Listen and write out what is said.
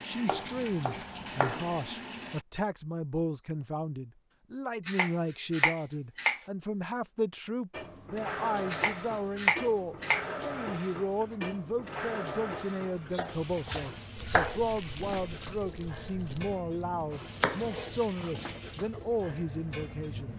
She screamed, and Harsh attacked my bulls confounded. Lightning-like she darted, and from half the troop their eyes devouring tore. Rain he roared and invoked their Dulcinea del Toboso. The frog's wild croaking seemed more loud, more sonorous than all his invocations.